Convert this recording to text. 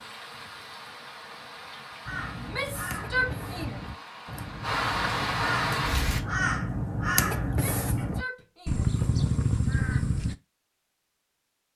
Mr. Peter.